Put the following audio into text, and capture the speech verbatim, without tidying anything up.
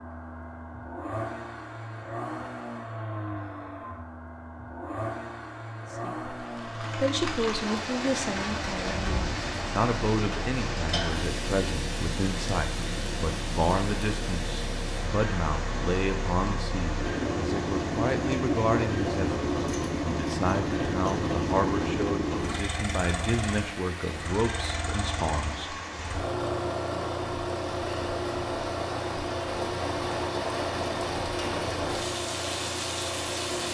Then she pulls me through the same kind. Not a boat of any kind was at present within sight, but far in the distance, Budmouth lay upon the sea, as it were quietly regarding his enemies. Beside the town, the harbor showed positioned by a dim network of ropes and spars.